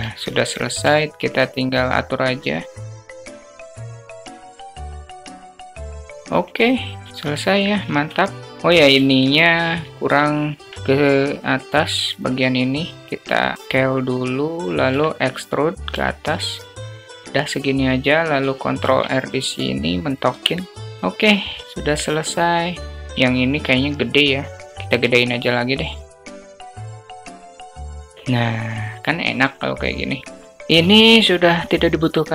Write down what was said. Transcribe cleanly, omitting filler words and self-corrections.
Nah, sudah selesai, kita tinggal atur aja. Oke, selesai ya, mantap. Oh ya, ininya kurang ke atas bagian ini, kita scale dulu lalu extrude ke atas. Udah segini aja, lalu Ctrl R di sini mentokin. Oke, sudah selesai. Yang ini kayaknya gede ya, kita gedein aja lagi deh. Nah, kan enak kalau kayak gini. Ini sudah tidak dibutuhkan